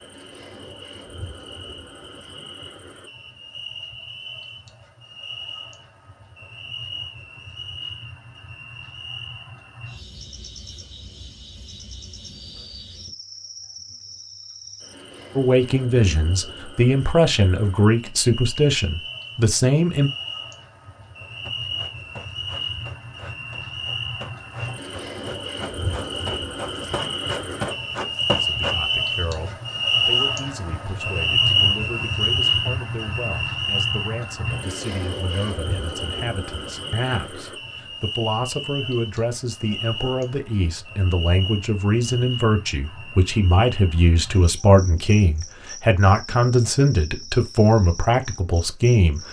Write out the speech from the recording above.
Waking visions, the impression of Greek superstition. The same they were easily persuaded to deliver the greatest part of their wealth as the ransom of the city of Minerva and its inhabitants. Perhaps the philosopher who addresses the emperor of the East in the language of reason and virtue, which he might have used to a Spartan king, had not condescended to form a practicable scheme